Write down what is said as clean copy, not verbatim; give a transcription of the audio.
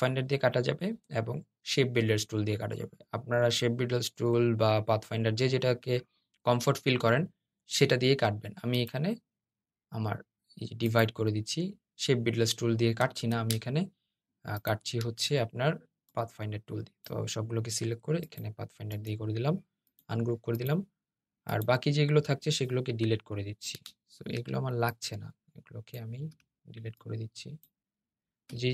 Pathfinder দিয়ে কাটা যাবে এবং শেপ বিল্ডার্স টুল দিয়ে কাটা যাবে। আপনারা শেপ বিল্ডার্স টুল বা পাথফাইন্ডার যেটাকে কমফোর্ট ফিল করেন সেটা দিয়ে কাটবেন। আমি এখানে আমার ডিভাইড করে দিচ্ছি, শেপ বিল্ডার্স টুল দিয়ে কাটছি না, আমি এখানে কাটছি হচ্ছে আপনার পাথফাইন্ডার টুল দিয়ে। তো সবগুলোকে সিলেক্ট করে এখানে পাথফাইন্ডার দিয়ে করে দিলাম, আনগ্রুপ করে দিলাম, আর বাকি যেগুলো থাকছে সেগুলোকে ডিলিট করে দিচ্ছি। সো এগুলো আমার লাগছে না, এগুলোকে আমি ডিলিট করে দিচ্ছি। যে